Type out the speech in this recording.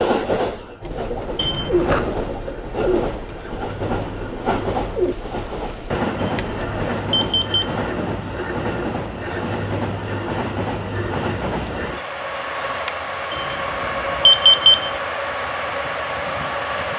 (no speech)